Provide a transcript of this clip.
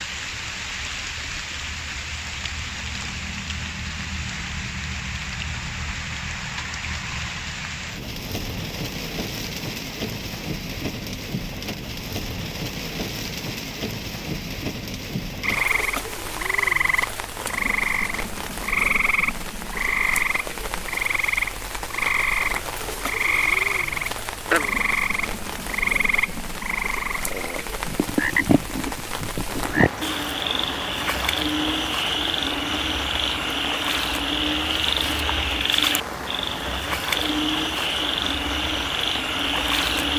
(no speech)